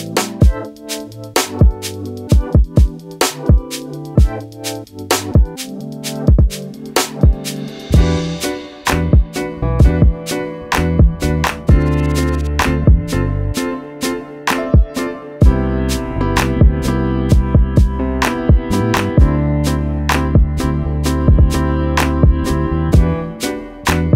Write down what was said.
(no speech)